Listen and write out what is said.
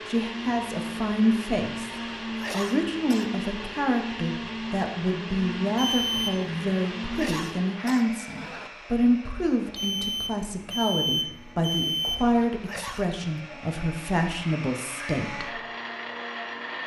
She has a fine face, originally of a character that would be rather called very pretty than handsome, but improved into classicality by the acquired expression of her fashionable state.